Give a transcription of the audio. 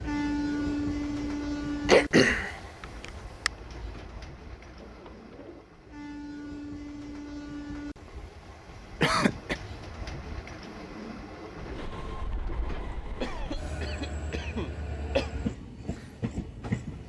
(no speech)